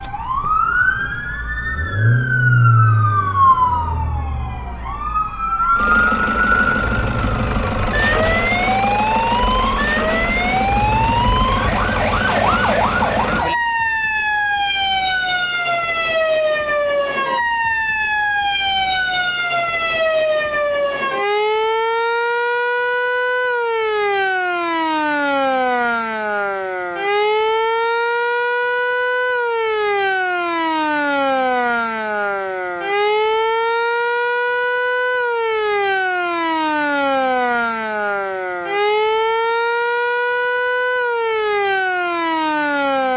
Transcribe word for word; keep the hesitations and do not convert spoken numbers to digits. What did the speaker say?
(no speech)